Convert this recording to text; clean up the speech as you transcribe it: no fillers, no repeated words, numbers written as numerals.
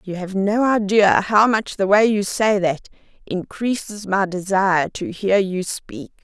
You have no idea how much the way you say that increases my desire to hear you speak.